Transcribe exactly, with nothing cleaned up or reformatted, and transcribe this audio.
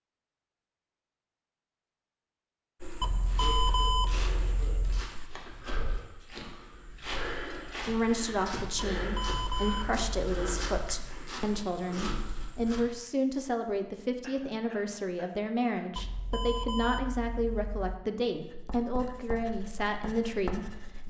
He wrenched it off the chain and crushed it with his foot. And children, and were soon to celebrate the fiftieth anniversary of their marriage, but they could not exactly recollect the date. And old Granny sat in the tree,